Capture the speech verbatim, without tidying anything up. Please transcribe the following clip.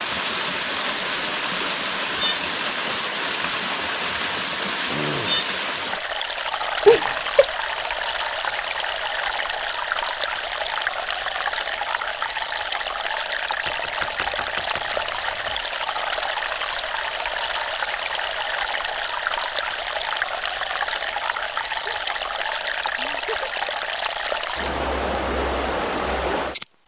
(no speech)